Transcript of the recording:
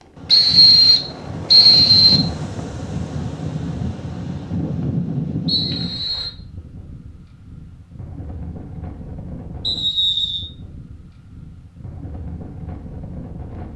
(no speech)